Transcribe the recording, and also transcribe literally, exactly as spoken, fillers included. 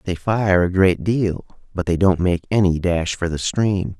They fire a great deal, but they don't make any dash for the stream.